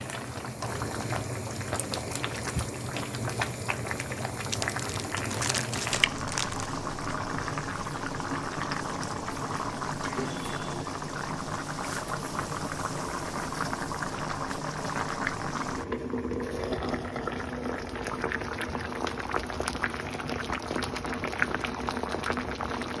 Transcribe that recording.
(no speech)